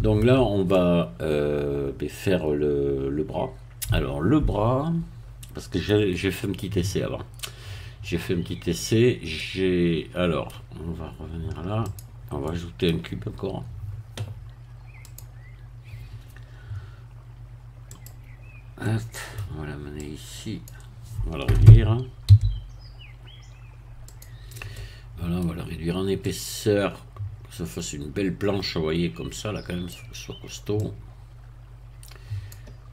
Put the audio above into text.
Donc là, on va faire le bras. Alors le bras, parce que j'ai fait un petit essai avant. J'ai fait un petit essai. Alors, on va revenir là. On va ajouter un cube encore. Hop, on va l'amener ici. On va le réduire. Voilà, on va le réduire en épaisseur. Que ça fasse une belle planche, vous voyez, comme ça, là, quand même, ça soit costaud.